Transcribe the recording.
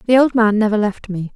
The old man never left me.